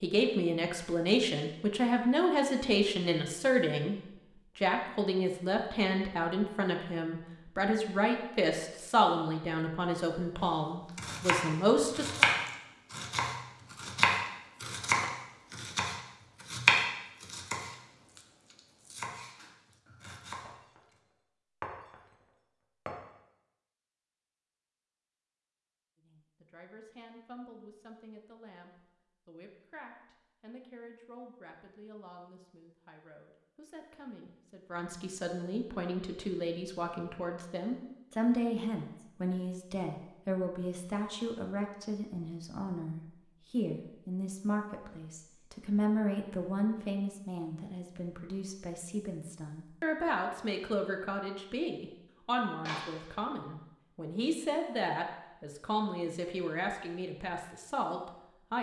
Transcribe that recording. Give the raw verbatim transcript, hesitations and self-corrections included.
He gave me an explanation, which I have no hesitation in asserting. Jack, holding his left hand out in front of him, brought his right fist solemnly down upon his open palm. It was the most... The driver's hand fumbled with something at the lamp. The whip cracked, and the carriage rolled rapidly along the smooth high road. "Who's that coming?" said Vronsky suddenly, pointing to two ladies walking towards them. "Some day hence, when he is dead, there will be a statue erected in his honor, here, in this marketplace, to commemorate the one famous man that has been produced by Siebenstein." "Whereabouts may Clover Cottage be?" "On Wandsworth Common." When he said that, as calmly as if he were asking me to pass the salt,